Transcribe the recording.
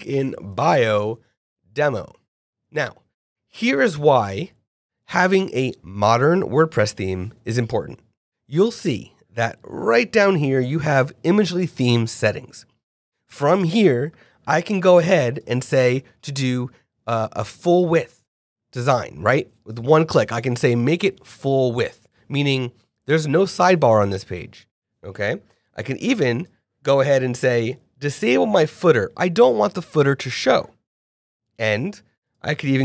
in bio demo. Now, here is why having a modern WordPress theme is important. You'll see that right down here, you have Imagely theme settings. From here, I can go ahead and say to do a full width design, right? With one click, I can say make it full width, meaning there's no sidebar on this page, okay? I can even go ahead and say disable my footer. I don't want the footer to show. And I could even